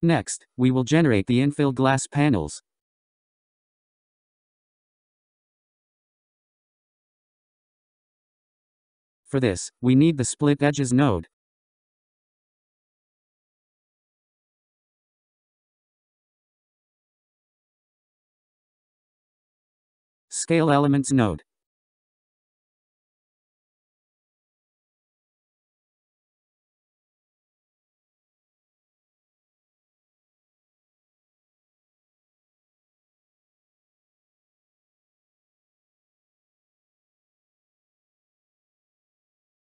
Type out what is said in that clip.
Next, we will generate the infill glass panels. For this, we need the split edges node. Scale elements node.